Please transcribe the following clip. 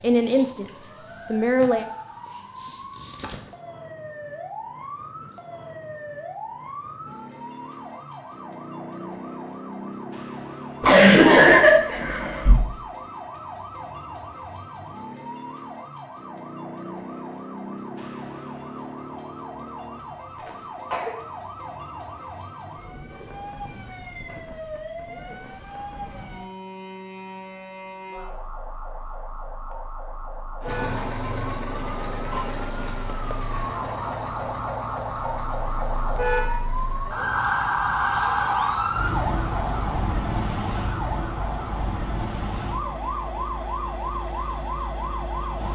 In an instant, the mirror lay...